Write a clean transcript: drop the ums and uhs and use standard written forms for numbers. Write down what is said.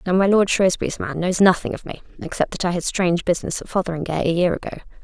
and my Lord Shrewsbury's man knows nothing of me, except that I had strange business at Fotheringay a year ago,